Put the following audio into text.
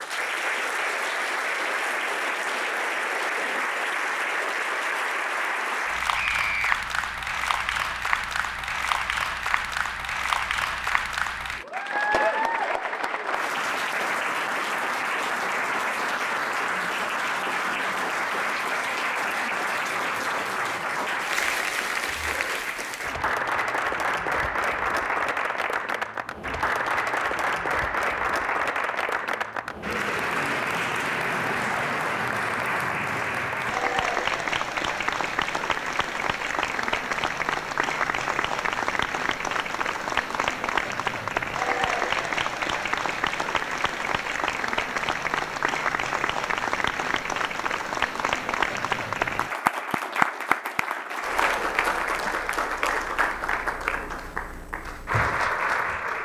(no speech)